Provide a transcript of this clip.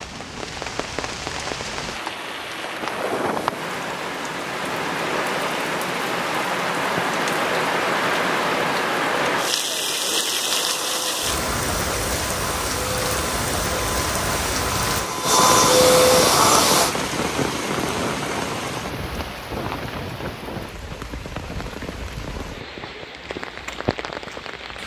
(no speech)